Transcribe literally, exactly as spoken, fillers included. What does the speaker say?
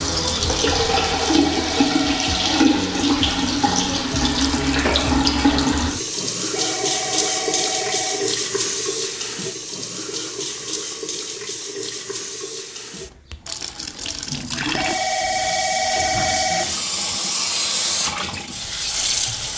(no speech)